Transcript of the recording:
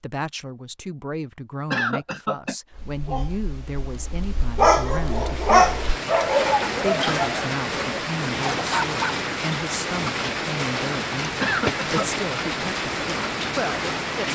The bachelor was too brave to groan or make a fuss when he knew there was anybody around to feed. Big Brother's mouth became very sore, and his stomach became very empty, but still he kept up with, "Well, it's